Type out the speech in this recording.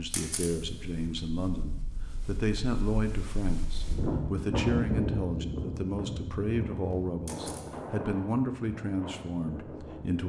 the affairs of James in London, that they sent Lloyd to France with the cheering intelligence that the most depraved of all rebels had been wonderfully transformed into